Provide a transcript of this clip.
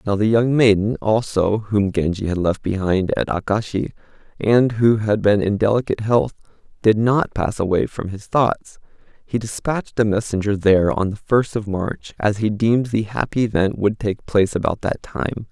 Now the young maiden also, whom Genji had left behind at Akashi, and who had been in delicate health, did not pass away from his thoughts. He dispatched a messenger there on the 1st of March, as he deemed the happy event would take place about that time.